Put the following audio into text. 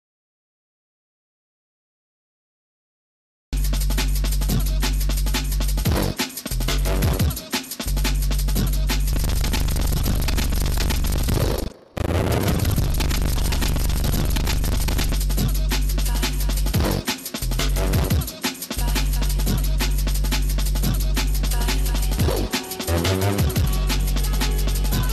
(no speech)